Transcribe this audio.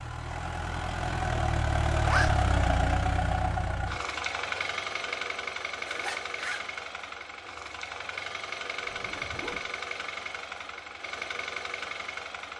(no speech)